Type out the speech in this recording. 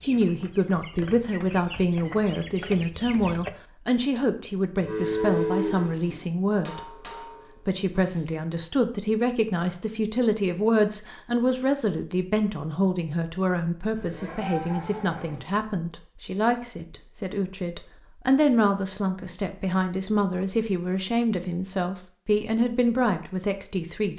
She knew he could not be with her without being aware of this inner turmoil, and she hoped he would break the spell by some releasing word. But she presently understood that he recognized the futility of words, and was resolutely bent on holding her to her own purpose of behaving as if nothing had happened. "She likes it," said Ughtred, and then rather slunk a step behind his mother as if he were ashamed of himself. He had been bribed with XD3